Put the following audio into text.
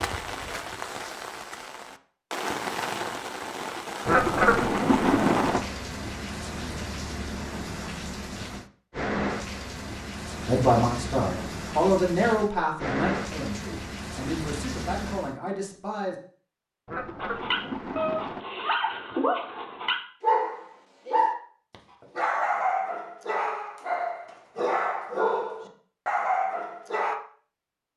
Led by my star, follow the narrow path of night entry, and in pursuit of that calling I despise.